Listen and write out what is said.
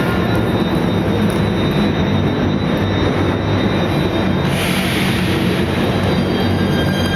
(no speech)